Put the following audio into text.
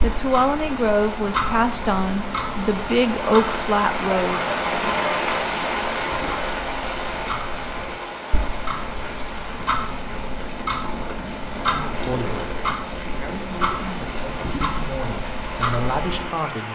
the tuolumne grove was passed on the big oak flat road and the lavish carving